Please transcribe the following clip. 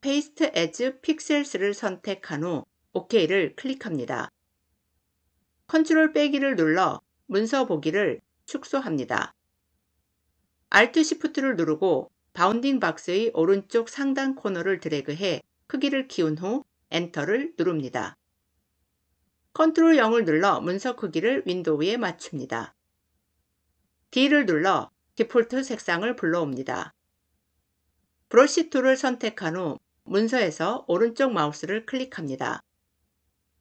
Paste as Pixels를 선택한 후 OK를 클릭합니다. 컨트롤 빼기를 눌러 문서 보기를 축소합니다. Alt Shift를 누르고 바운딩 박스의 오른쪽 상단 코너를 드래그해 크기를 키운 후 엔터를 누릅니다. 컨트롤 0을 눌러 문서 크기를 윈도우에 맞춥니다. D를 눌러 디폴트 색상을 불러옵니다. 브러쉬 툴을 선택한 후 문서에서 오른쪽 마우스를 클릭합니다.